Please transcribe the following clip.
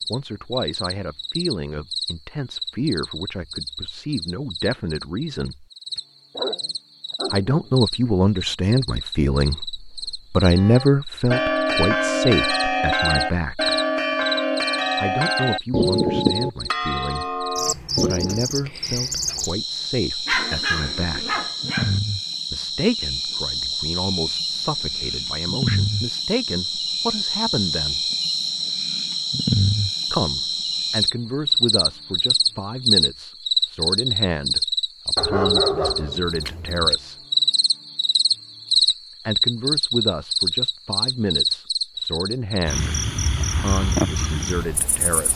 Once or twice I had a feeling of intense fear for which I could perceive no definite reason. I don't know if you will understand my feeling, but I never felt quite safe at my back. I don't know if you will understand my feeling, but I never felt quite safe at my back. Mistaken? Cried the Queen, almost suffocated by emotion. Mistaken? What has happened then? Come and converse with us for just 5 minutes, sword in hand, upon this deserted terrace. And converse with us for just 5 minutes, sword in hand, upon this deserted terrace.